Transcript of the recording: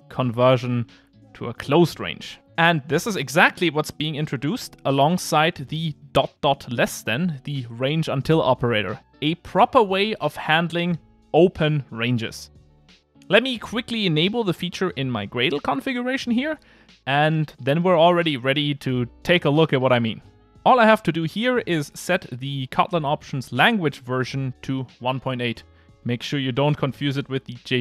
conversion to a closed range. And this is exactly what's being introduced alongside the ... less than, the range until operator. A proper way of handling open ranges. Let me quickly enable the feature in my Gradle configuration here, and then we're already ready to take a look at what I mean. All I have to do here is set the Kotlin options language version to 1.8. Make sure you don't confuse it with the